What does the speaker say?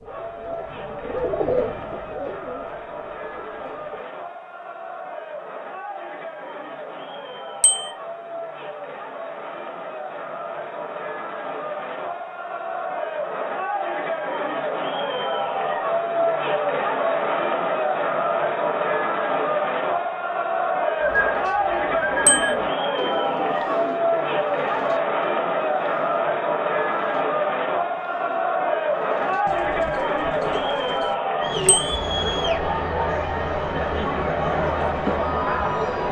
(no speech)